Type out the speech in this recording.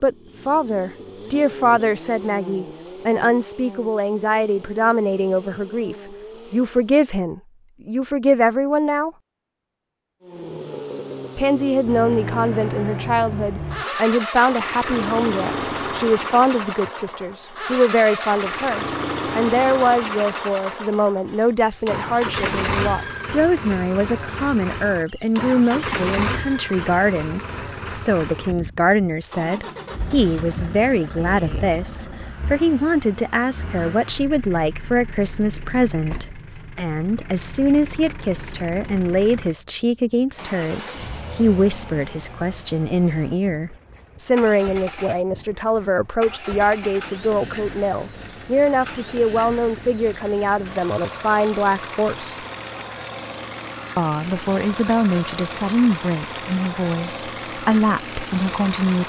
But, Father... Dear Father, said Maggie, an unspeakable anxiety predominating over her grief, you forgive him. You forgive everyone now? Pansy had known the convent in her childhood and had found a happy home there. She was fond of the good sisters, who were very fond of her, and there was, therefore, for the moment, no definite hardship in her lot. Rosemary was a common herb and grew mostly in country gardens. So the king's gardener said. He was very glad of this, for he wanted to ask her what she would like for a Christmas present. And as soon as he had kissed her and laid his cheek against hers, he whispered his question in her ear. Simmering in this way, Mr. Tulliver approached the yard gates of Dorlcote Mill, near enough to see a well-known figure coming out of them on a fine black horse. Before Isabel noted a sudden break in her voice, a lapse in her continuity.